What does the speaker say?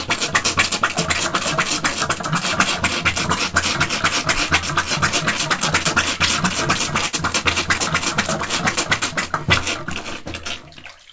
(no speech)